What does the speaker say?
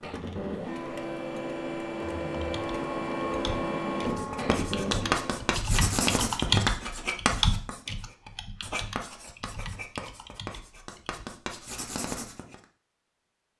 (no speech)